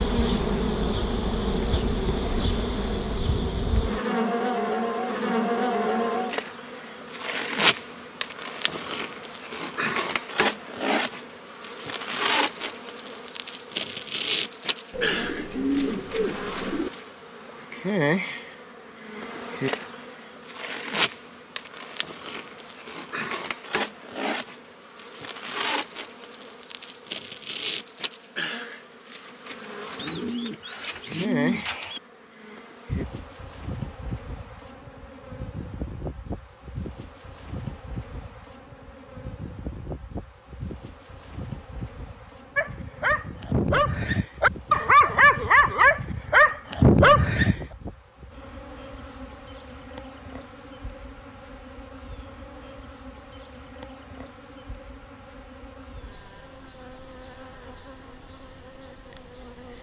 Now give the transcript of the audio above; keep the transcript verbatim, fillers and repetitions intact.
Okay. Okay.